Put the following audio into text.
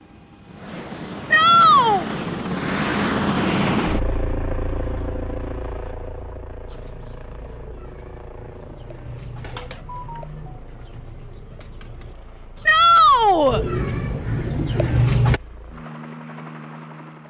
(no speech)